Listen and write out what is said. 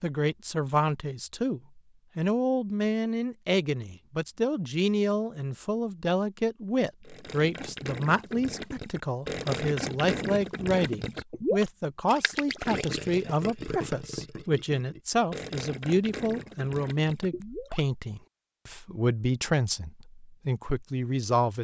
the great Cervantes, too, an old man in agony, but still genial and full of delicate wit, drapes the motley spectacle of his lifelike writings with the costly tapestry of a preface, which in itself is a beautiful and romantic painting. Would be transient and quickly resolve